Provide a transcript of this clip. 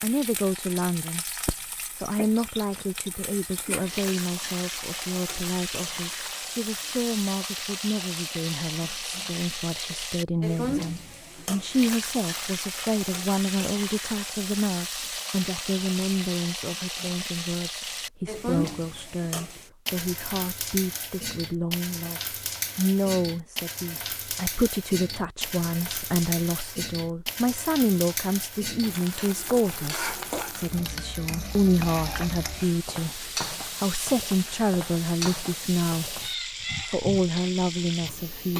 I never go to London, so I am not likely to be able to avail myself of your polite offers. She was sure Margaret would never regain her lost strength while she stayed in London, and she herself was afraid of one of her old attacks of the nerve, and at the remembrance of his lonesome words, his brow grew stern, though his heart beat thick with longing love. "No," said he, "I put it to the touch once, and I lost it all. My son-in-law comes this evening to escort us," said Mrs. Shaw, only heart and her beauty. How set and terrible her look is now, for all her loveliness of feature.